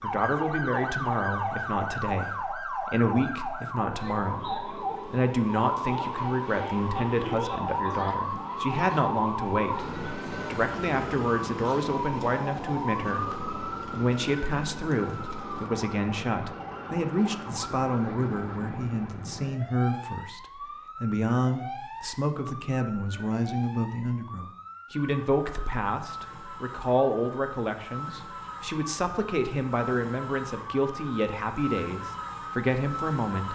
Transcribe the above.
Her daughter will be married tomorrow, if not today. In a week, if not tomorrow. And I do not think you can regret the intended husband of your daughter. She had not long to wait. Directly afterwards, the door was opened wide enough to admit her, and when she had passed through, it was again shut. They had reached the spot on the river where he had seen her first, and beyond, the smoke of the cabin was rising above the undergrowth. He would invoke the past, recall old recollections. She would supplicate him by the remembrance of guilty yet happy days, forget him for a moment,